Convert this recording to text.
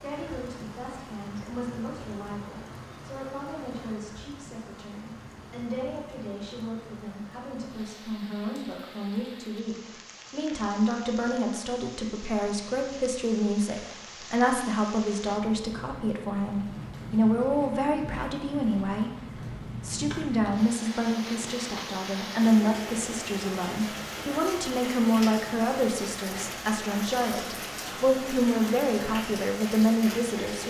Fanny looked to be best hand and was the most reliable, so her father made her his chief secretary, and day after day she worked with him, having to postpone her own book from week to week. Meantime, Dr. Burney had started to prepare his great history of music, and asked the help of his daughters to copy it for him. You know, we're all very proud of you anyway. Stooping down, Mrs. Burney kissed her stepdaughter, and then left the sisters alone. He wanted to make her more like her other sisters, Esther and Charlotte, both of whom were very popular with the many visitors who